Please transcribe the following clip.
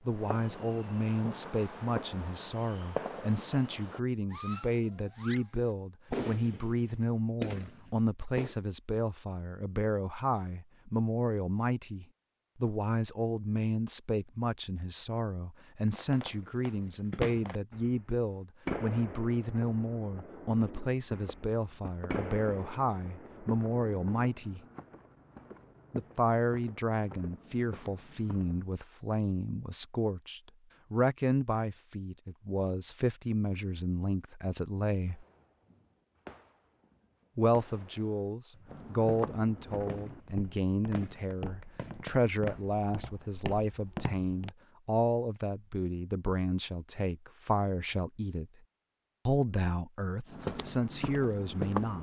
The wise old man spake much in his sorrow, and sent you greetings, and bade that ye build, when he breathed no more, on the place of his balefire a barrow high, memorial mighty. The wise old man spake much in his sorrow, and sent you greetings, and bade that ye build, when he breathed no more, on the place of his balefire a barrow high, memorial mighty. The fiery dragon, fearful fiend with flame, was scorched. Reckoned by feet, it was 50 measures in length as it lay. Wealth of jewels, gold untold, and gained in terror, treasure at last with his life obtained, all of that booty the brand shall take, fire shall eat it. Hold thou, earth, since heroes may not.